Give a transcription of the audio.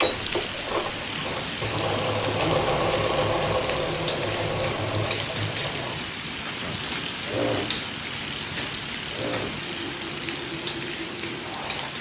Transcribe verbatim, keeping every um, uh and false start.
(no speech)